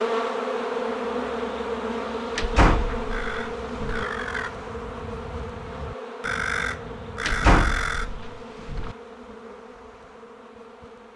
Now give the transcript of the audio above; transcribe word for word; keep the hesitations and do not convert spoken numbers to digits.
(no speech)